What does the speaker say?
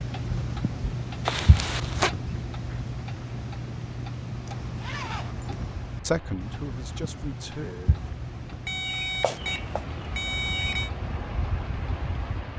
Second, who has just returned.